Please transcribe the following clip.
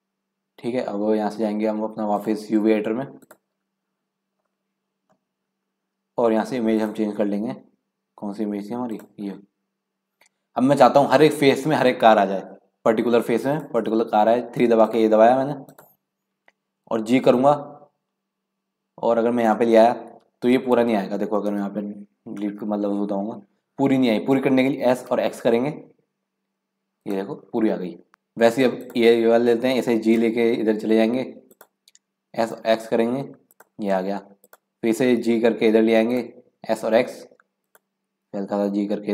ठीक है, अब यहाँ से जाएंगे हम अपना वापस यूवी एडिटर में और यहाँ से इमेज हम चेंज कर लेंगे। कौन सी इमेज थी हमारी, ये। अब मैं चाहता हूँ हर एक फेस में हर एक कार आ जाए, पर्टिकुलर फेस में पर्टिकुलर कार आए। 3 दबा के ये दबाया मैंने और जी करूँगा, और अगर मैं यहाँ पे ले आया तो ये पूरा नहीं आएगा। देखो अगर मैं यहाँ पे डिलीट मतलब बताऊँगा, पूरी नहीं आई। पूरी करने के लिए एस और एक्स करेंगे, ये देखो पूरी आ गई। वैसे अब ये वाला लेते हैं, ऐसे जी लेके इधर चले जाएंगे, एस और एक्स करेंगे, ये आ गया। फिर इसे जी करके इधर ले आएंगे, एस और एक्स, हल्का सा जी करके